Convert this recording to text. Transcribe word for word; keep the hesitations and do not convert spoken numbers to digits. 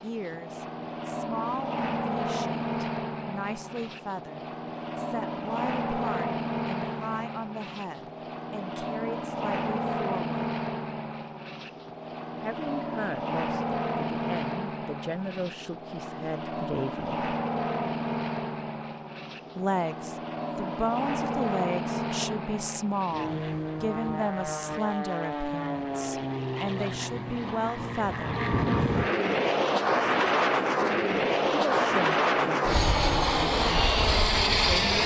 Ears, small and V-shaped, nicely feathered, set wide apart and high on the head, and carried slightly forward. Having heard Leslie to the end, the general shook his head gravely. Legs. The bones of the legs should be small, giving them a slender appearance, and they should be well feathered. He was shown the